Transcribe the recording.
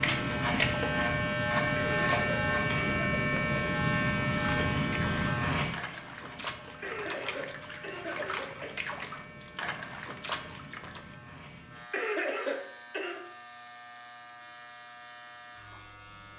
(no speech)